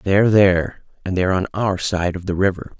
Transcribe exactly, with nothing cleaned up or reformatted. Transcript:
They're there, and they're on our side of the river.